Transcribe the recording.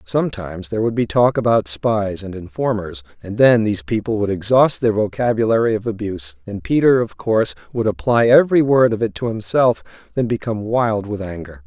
Sometimes there would be talk about spies and informers, and then these people would exhaust their vocabulary of abuse, and Peter, of course, would apply every word of it to himself, then become wild with anger.